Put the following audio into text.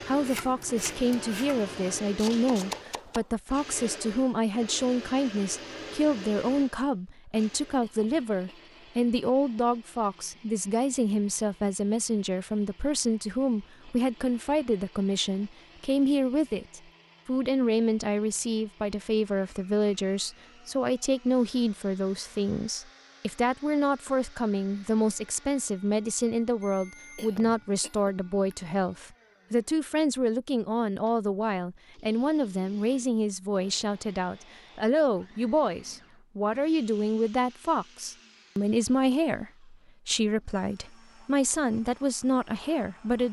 How the foxes came to hear of this I don't know, but the foxes to whom I had shown kindness killed their own cub and took out the liver, and the old dog fox, disguising himself as a messenger from the person to whom we had confided the commission, came here with it. Food and raiment I receive by the favor of the villagers, so I take no heed for those things. If that were not forthcoming, the most expensive medicine in the world would not restore the boy to health. The two friends were looking on all the while, and one of them, raising his voice, shouted out, "Hello, you boys! What are you doing with that fox?" "When is my hare?" She replied, "My son, that was not a hare, but a